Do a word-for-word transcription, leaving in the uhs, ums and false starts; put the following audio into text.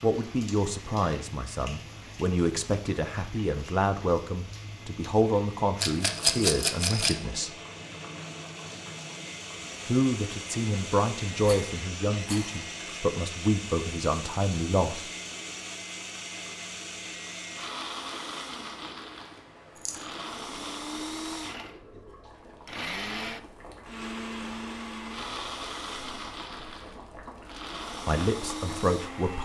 What would be your surprise, my son, when you expected a happy and glad welcome, to behold on the contrary tears and wretchedness? Who that had seen him bright and joyous in his young beauty, but must weep over his untimely loss? My lips and throat were